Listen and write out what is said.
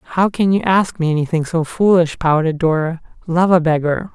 "How can you ask me anything so foolish?" pouted Dora. "Love a beggar.